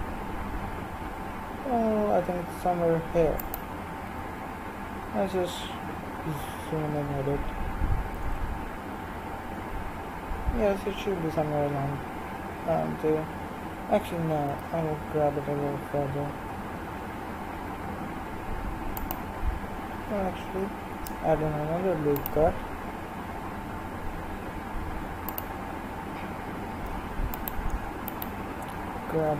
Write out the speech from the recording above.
Oh, I think it's somewhere here. Let's just zoom in a bit. Yes, it should be somewhere along there. Actually, no, I will grab it a little further. Actually, add in another loop cut. Grab